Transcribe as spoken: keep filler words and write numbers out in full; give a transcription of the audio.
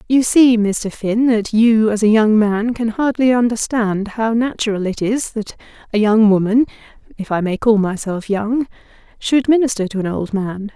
You see, Mister Finn, that you as a young man can hardly understand how natural it is that a young woman, if I may call myself young, should minister to an old man.